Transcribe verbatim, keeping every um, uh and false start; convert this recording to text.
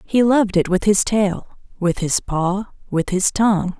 He loved it with his tail, with his paw, with his tongue,